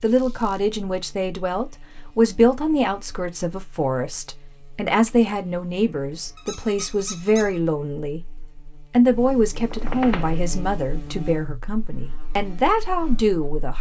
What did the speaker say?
The little cottage in which they dwelt was built on the outskirts of a forest, and as they had no neighbors the place was very lonely, and the boy was kept at home by his mother to bear her company. "And that I'll do with a